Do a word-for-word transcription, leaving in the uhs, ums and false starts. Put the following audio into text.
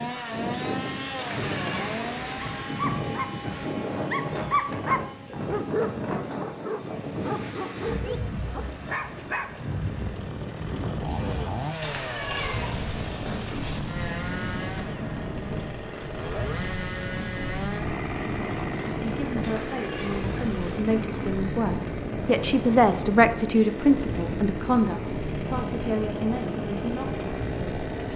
Notice them as well, yet she possessed a rectitude of principle and of conduct far superior to many who do not.